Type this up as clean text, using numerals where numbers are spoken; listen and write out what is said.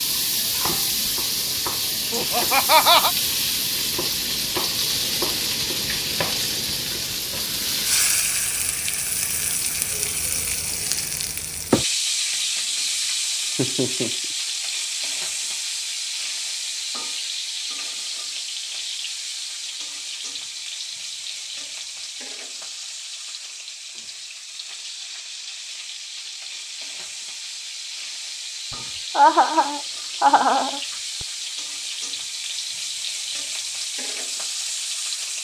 (no speech)